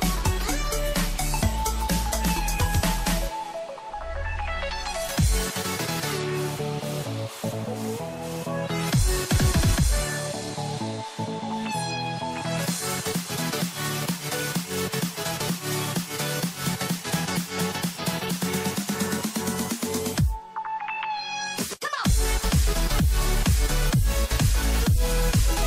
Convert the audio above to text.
(no speech)